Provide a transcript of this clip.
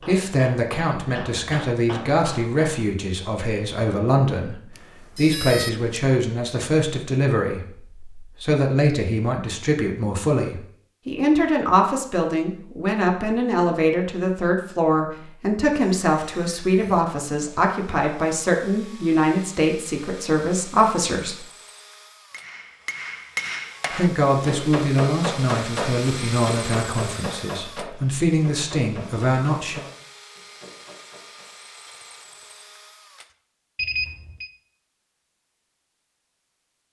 If then the Count meant to scatter these ghastly refuges of his over London, these places were chosen as the first of delivery, so that later he might distribute more fully. He entered an office building, went up in an elevator to the 3rd floor, and took himself to a suite of offices occupied by certain United States Secret Service officers. Thank God this will be the last night of her looking on at our conferences and feeling the sting of our not